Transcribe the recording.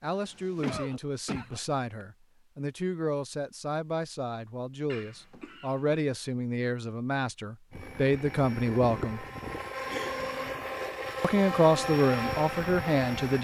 Alice drew Lucy into a seat beside her, and the two girls sat side by side while Julius, already assuming the airs of a master, bade the company welcome. Walking across the room, offered her hand to the